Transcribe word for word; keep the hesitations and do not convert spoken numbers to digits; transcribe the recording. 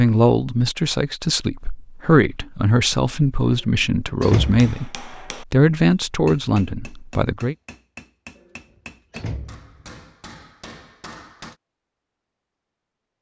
having lulled Mister Sikes to sleep, hurried on her self-imposed mission to Rose Maylie, their advance towards London by the great